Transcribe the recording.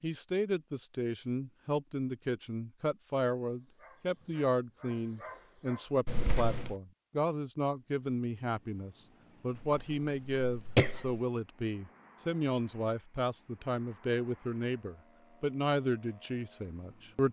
He stayed at the station, helped in the kitchen, cut firewood, kept the yard clean, and swept the platform. God has not given me happiness, but what he may give, so will it be. Simeon's wife passed the time of day with her neighbor, but neither did she say much.